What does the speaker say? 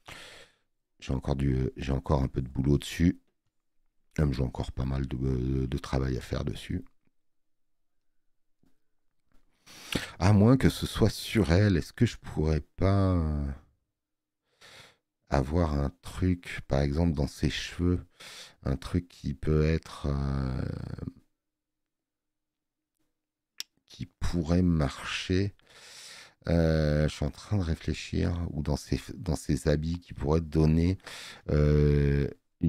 J'ai encore un peu de boulot dessus. Même j'ai encore pas mal de travail à faire dessus. À moins que ce soit sur elle, est-ce que je pourrais pas avoir un truc, par exemple dans ses cheveux, un truc qui peut être... qui pourrait marcher. Je suis en train de réfléchir, ou dans ses habits qui pourraient donner